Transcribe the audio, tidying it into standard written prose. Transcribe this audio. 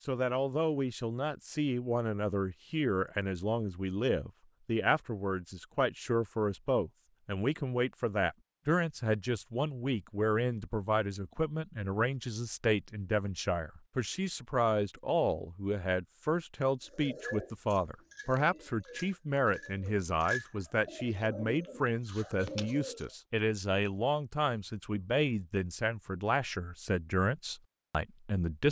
so that although we shall not see one another here and as long as we live, the afterwards is quite sure for us both, and we can wait for that. Durrance had just 1 week wherein to provide his equipment and arrange his estate in Devonshire, for she surprised all who had first held speech with the father. Perhaps her chief merit in his eyes was that she had made friends with Ethne Eustace. "It is a long time since we bathed in Sandford Lasher," said Durrance, and the